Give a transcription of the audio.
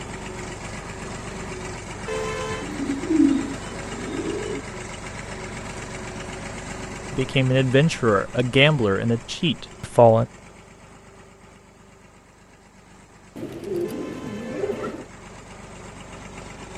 Became an adventurer, a gambler, and a cheat. Fallen.